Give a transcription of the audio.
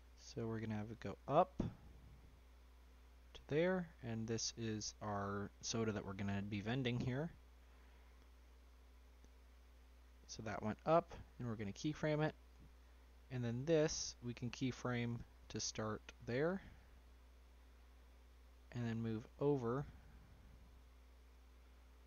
So we're going to have it go up to there, and this is our soda that we're going to be vending here. So that went up, and we're going to keyframe it. And then this, we can keyframe to start there, and then move over